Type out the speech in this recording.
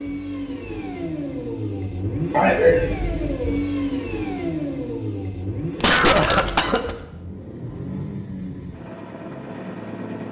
(no speech)